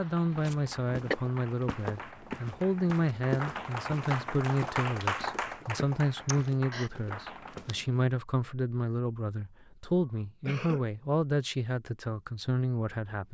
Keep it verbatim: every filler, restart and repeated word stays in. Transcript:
sat down by my side upon my little bed, and holding my hand, and sometimes putting it to her lips, and sometimes smoothing it with hers, as she might have comforted my little brother, told me, in her way, all that she had to tell concerning what had happened.